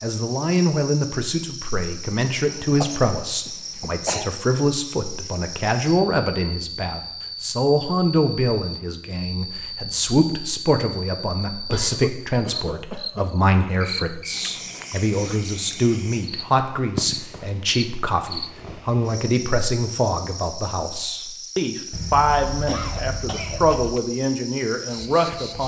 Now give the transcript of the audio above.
as the lion, while in the pursuit of prey commensurate to his prowess, might set a frivolous foot upon a casual rabbit in his path, so Hondo Bill and his gang had swooped sportively upon the Pacific transport of Mynheer Fritz. Heavy odors of stewed meat, hot grease, and cheap coffee hung like a depressing fog about the house. At least 5 minutes after the struggle with the engineer and rushed upon